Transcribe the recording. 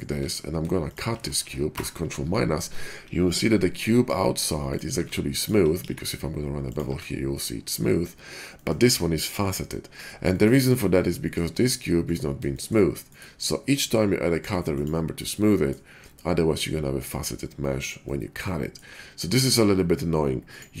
this, and I'm going to cut this cube with Ctrl-, you will see that the cube outside is actually smooth, because if I'm going to run a bevel here, you'll see it's smooth, but this one is faceted. And the reason for that is because this cube is not being smoothed. So each time you add a cutter, remember to smooth it, otherwise you're going to have a faceted mesh when you cut it. So this is a little bit annoying.